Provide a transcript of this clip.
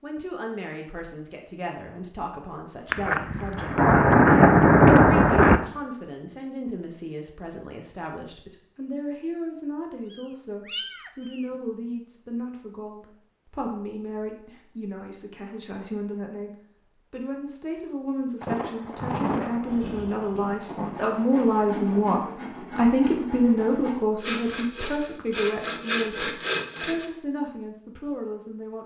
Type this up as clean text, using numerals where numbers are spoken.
When two unmarried persons get together and talk upon such delicate subjects, a great deal of confidence and intimacy is presently established. And there are heroes in our days also, who do noble deeds, but not for gold. Pardon me, Mary, you know I used to catechize you under that name. But when the state of a woman's affections touches the happiness of another life, of more lives than one, I think it would be the nobler course for her to be perfectly direct and protest enough against the pluralism they want